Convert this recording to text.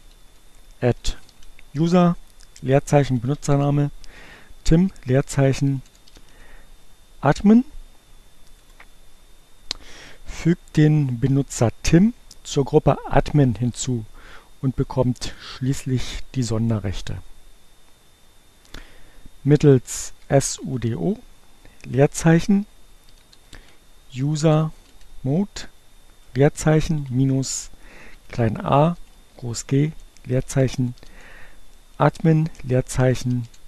@user Leerzeichen Benutzername Tim Leerzeichen Admin. Fügt den Benutzer Tim zur Gruppe Admin hinzu und bekommt schließlich die Sonderrechte. Mittels sudo Leerzeichen user mode Leerzeichen minus klein a groß G Leerzeichen Admin Leerzeichen